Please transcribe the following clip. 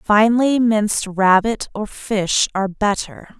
Finely minced rabbit or fish are better.